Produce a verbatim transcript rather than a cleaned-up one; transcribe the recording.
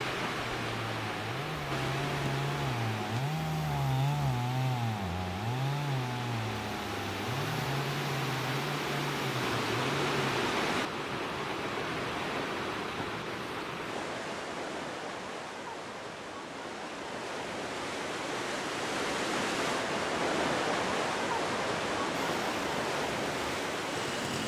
(no speech)